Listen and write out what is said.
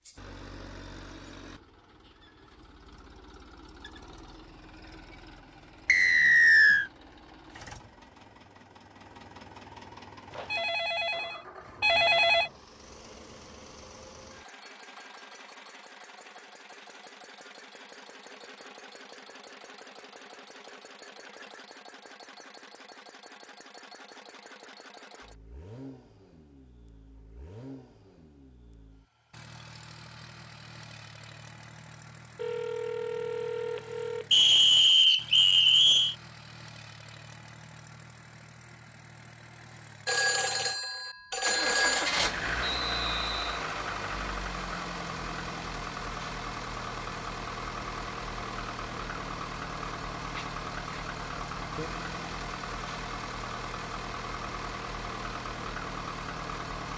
Okay.